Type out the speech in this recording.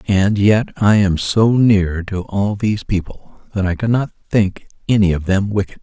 And yet I am so near to all these people that I cannot think any of them wicked.